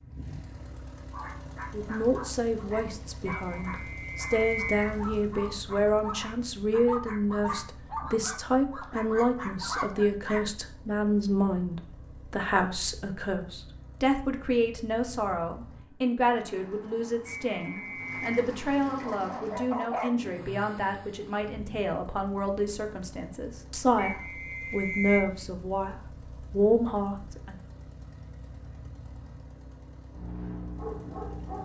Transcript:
with naught save wastes behind, stares down the abyss whereon chance reared and nursed this type and likeness of the accursed man's mind, the house accursed. Death would create no sorrow, ingratitude would lose its sting, and the betrayal of love would do no injury beyond that which it might entail upon worldly circumstances. Sire, with nerves of wire, warm heart, and